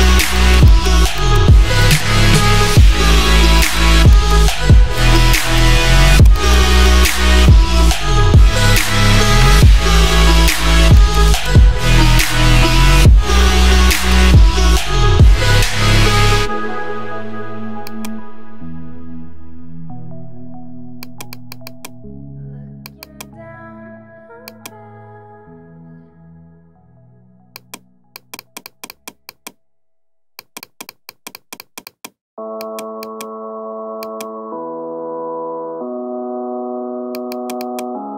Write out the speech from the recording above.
(no speech)